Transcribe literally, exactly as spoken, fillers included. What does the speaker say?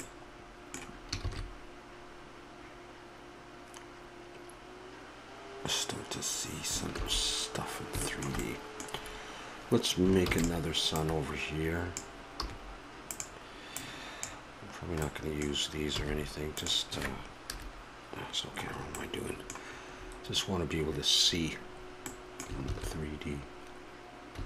Start to see some stuff in three D. Let's make another sun over here. I'm probably not going to use these or anything. Just, uh, that's okay. What am I doing? Just want to be able to see in three D.